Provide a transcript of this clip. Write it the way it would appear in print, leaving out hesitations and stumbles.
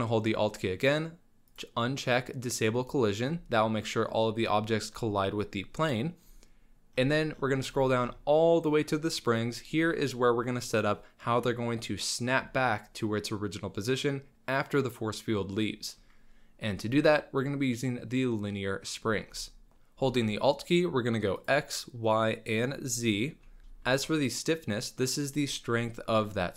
hold the Alt key again, uncheck Disable Collision. That will make sure all of the objects collide with the plane. And then we're going to scroll down all the way to the springs. Here is where we're going to set up how they're going to snap back to its original position after the force field leaves. And to do that, we're going to be using the linear springs. Holding the Alt key, we're going to go X, Y, and Z. As for the stiffness, this is the strength of that